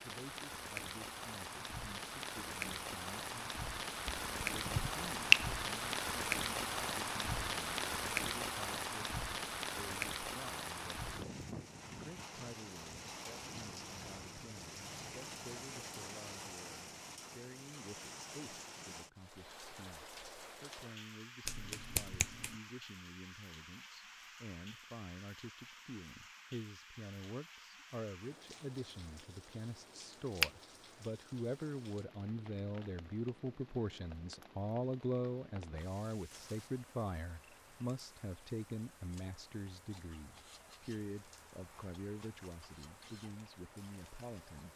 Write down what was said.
activated by this method consisted in carrying with its ace of accomplished skill. Her playing was distinguished by its musicianly intelligence and fine artistic feeling. His piano works are a rich addition to the pianist's store, but whoever would unveil their beautiful proportions, all aglow as they are with sacred fire, must have taken a master's degree. Period of clavier virtuosity begins with the Neapolitan